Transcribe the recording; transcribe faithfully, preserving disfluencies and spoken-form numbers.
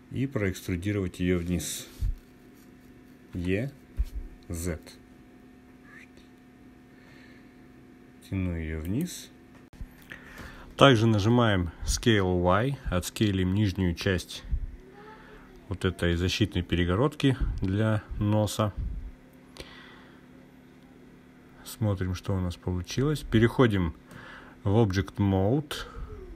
и проэкструдировать ее вниз. Е, Z. Тяну ее вниз. Также нажимаем Scale Y, отскейлим нижнюю часть вот этой защитной перегородки для носа. Смотрим, что у нас получилось. Переходим в Object Mode.